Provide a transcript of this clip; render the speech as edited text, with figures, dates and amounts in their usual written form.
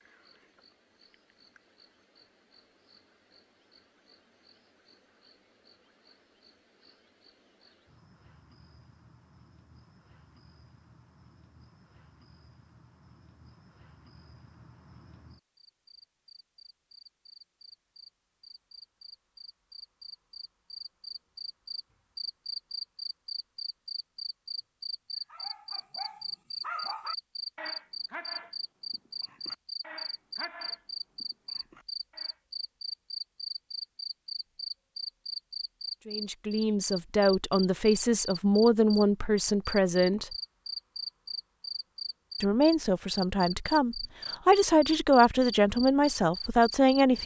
Strange gleams of doubt on the faces of more than one person present. To remain so for some time to come, I decided to go after the gentleman myself without saying anything